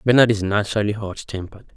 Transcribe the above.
Bernard is naturally hot-tempered.